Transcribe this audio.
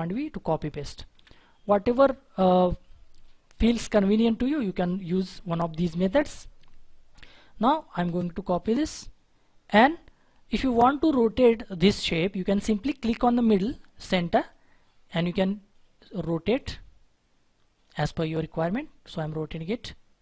command V to copy paste. Whatever feels convenient to you, you can use one of these methods. Now I'm going to copy this, and if you want to rotate this shape, you can simply click on the middle center and you can rotate as per your requirement. So I'm rotating it